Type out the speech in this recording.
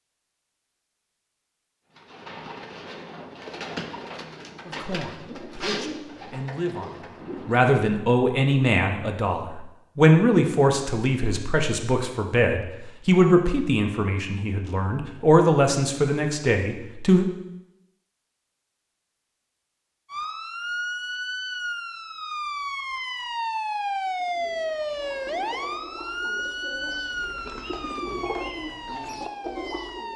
of corn, and live on it, rather than owe any man $1. When really forced to leave his precious books for bed, he would repeat the information he had learned, or the lessons for the next day, to